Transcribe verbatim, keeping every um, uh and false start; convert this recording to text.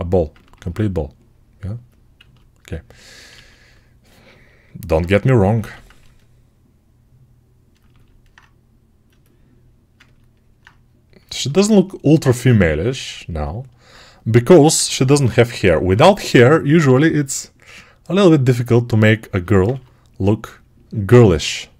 a ball, complete ball. Yeah. Okay. Don't get me wrong. She doesn't look ultra female-ish now, because she doesn't have hair. Without hair, usually it's a little bit difficult to make a girl look girlish.